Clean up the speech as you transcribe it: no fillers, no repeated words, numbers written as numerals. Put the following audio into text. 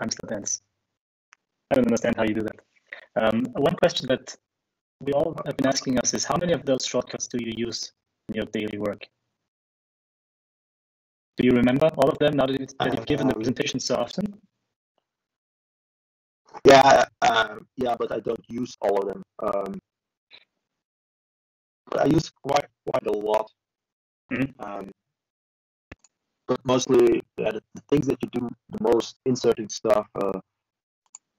timestamp ends. I don't understand how you do that. One question that we all have been asking us is, how many of those shortcuts do you use in your daily work? Do you remember all of them now that you've given the presentation so often? Yeah, but I don't use all of them. But I use quite a lot. Mm-hmm. But mostly the things that you do the most, inserting stuff,